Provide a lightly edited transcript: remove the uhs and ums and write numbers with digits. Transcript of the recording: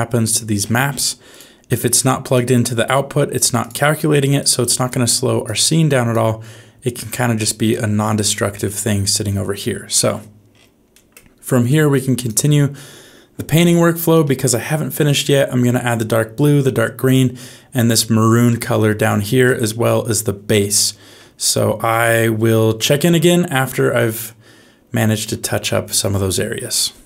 happens to these maps. If it's not plugged into the output, it's not calculating it, so it's not going to slow our scene down at all. It can kind of just be a non-destructive thing sitting over here. So from here, we can continue the painting workflow. Because I haven't finished yet, I'm going to add the dark blue, the dark green, and this maroon color down here, as well as the base. So I will check in again after I've managed to touch up some of those areas.